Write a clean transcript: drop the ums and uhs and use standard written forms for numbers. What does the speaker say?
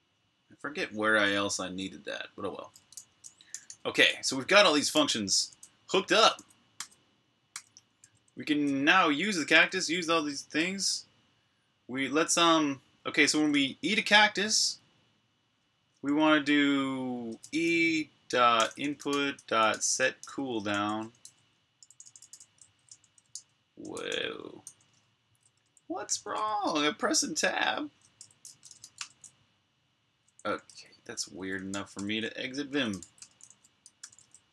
I forget where else I needed that, but oh well. Okay, so we've got all these functions hooked up. We can now use the cactus, use all these things. Okay, so when we eat a cactus, we want to do e.input.setCooldown. Whoa. What's wrong? I'm pressing tab. Okay, that's weird enough for me to exit Vim.